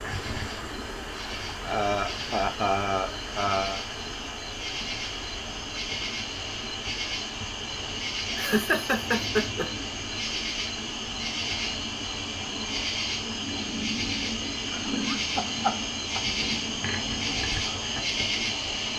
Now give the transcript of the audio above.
(no speech)